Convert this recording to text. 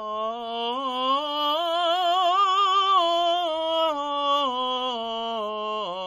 (no speech)